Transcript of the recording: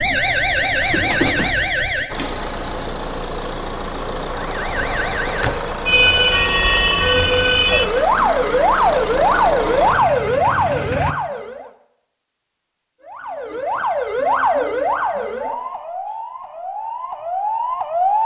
(no speech)